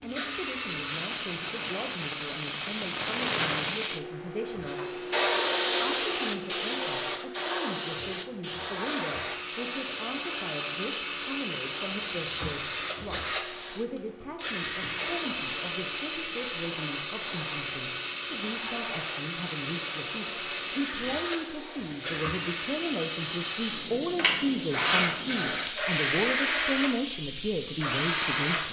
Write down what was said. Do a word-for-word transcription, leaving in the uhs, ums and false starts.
An expedition was launched into the blood media and they followed the taking possession of it. After coming to anchor, a challenge was also released the window, which was answered by a great promenade from the first bird slot, with a detachment of seventy of the thirty-fourth Regiment of Infantry. These South Africans having reached the feet, he plainly perceived there was a determination to sweep all accusers from the sea, and a war of extermination appeared to be waged against him.